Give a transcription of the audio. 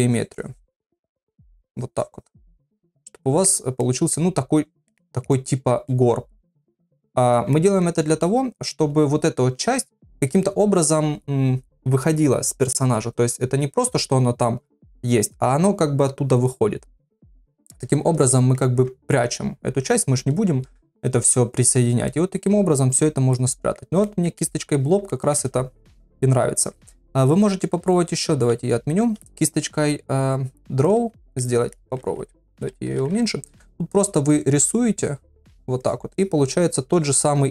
геометрию. Вот так вот. Чтобы у вас получился, ну, такой типа горб. Мы делаем это для того, чтобы вот эта вот часть каким-то образом выходила с персонажа. То есть это не просто, что оно там есть, а оно как бы оттуда выходит. Таким образом мы как бы прячем эту часть, мы же не будем это все присоединять. И вот таким образом все это можно спрятать. Но вот мне кисточкой Blob как раз это и нравится. Вы можете попробовать еще, давайте я отменю, кисточкой Draw сделать, попробовать. Давайте я ее уменьшу. Тут просто вы рисуете вот так вот, и получается тот же самый